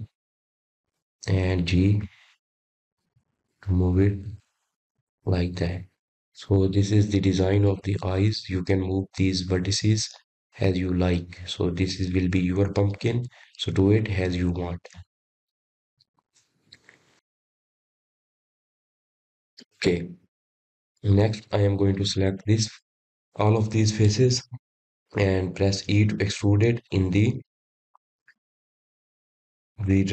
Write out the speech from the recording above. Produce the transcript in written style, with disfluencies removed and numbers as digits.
and G to move it like that. So this is the design of the eyes. You can move these vertices as you like. So this is will be your pumpkin. So do it as you want. Okay. Next, I am going to select this all of these faces and press E to extrude it in the